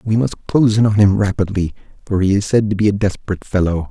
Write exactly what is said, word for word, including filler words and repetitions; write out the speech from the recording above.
We must close in on him rapidly, for he is said to be a desperate fellow.